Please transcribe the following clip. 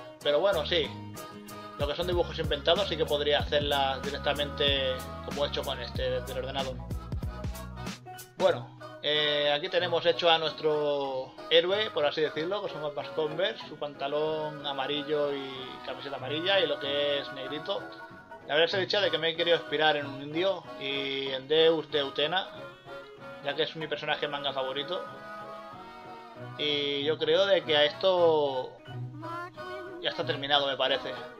Pero bueno, sí. Lo que son dibujos inventados sí que podría hacerlas directamente como he hecho con este del ordenador. Bueno, aquí tenemos hecho a nuestro héroe, por así decirlo, que son ambas Converse, su pantalón amarillo y camiseta amarilla y lo que es negrito. La verdad se ha dicho de que me he querido inspirar en un indio y en Deus de Utena, ya que es mi personaje manga favorito. Y yo creo de que a esto ya está terminado, me parece.